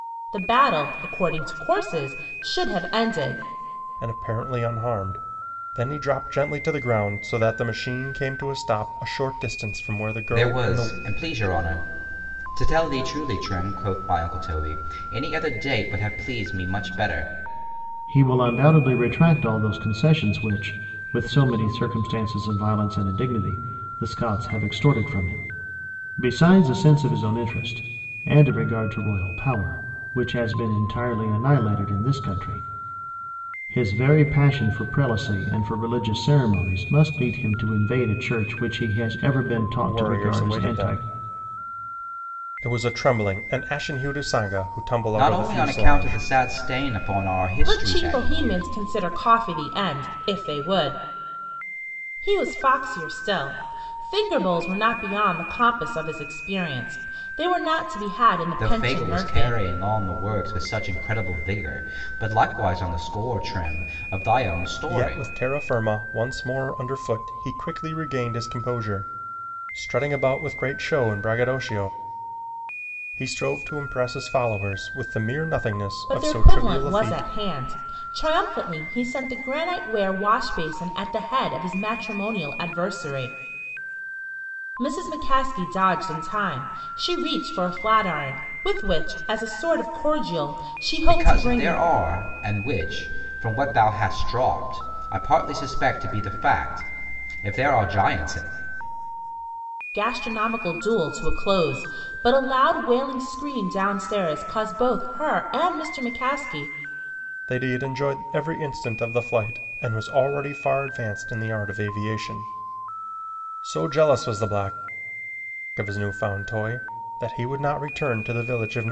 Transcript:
The battle, according to courses, should have ended. And apparently unharmed. Then he dropped gently to the ground so that the machine came to a stop a short distance from where the girl... There was, and please your honor, to tell thee truly, Trim, quoth my Uncle Toby, any other date would have pleased me much better. He will undoubtedly retract all those concessions which, with so many circumstances of violence and indignity, the Scots have extorted from him. Besides a sense of his own interest, and a regard to royal power, which has been entirely annihilated in this country, his very passion for prelacy and for religious ceremonies must lead him to invade a church which he has ever been taught to regard as anti. It was a trembling and ashen-hued Usanga who tumbled over the fuselage. Not only on account of the sad stain upon our history. Let cheap Bohemians consider coffee the end, if they would. He was foxier still. Finger bowls were not beyond the compass of his experience. They were not to be had in the pension merchant. The fable was carrying on the works with such incredible vigor, but likewise on the score, Trim, of thy own story. Yet with terra firma once more underfoot, he quickly regained his composure. Strutting about with great show and braggadocio, he strove to impress his followers with the mere nothingness of so trivial a feat. But their equivalent was at hand. Triumphantly, he sent the granite-ware wash-basin at the head of his matrimonial adversary. Mrs. McCaskey dodged in time. She reached for a flat-iron, with which, as a sort of cordial, she hoped to bring... Because there are, and which, from what thou hast dropped, I partly suspect to be the fact, if there are giants in it. Gastronomical duel to a close, but a loud wailing scream downstairs caused both her and Mr. McCaskey. Thady had enjoyed every instant of the flight, and was already far advanced in the art of aviation. So jealous was the black of his new-found toy, that he would not return to the village of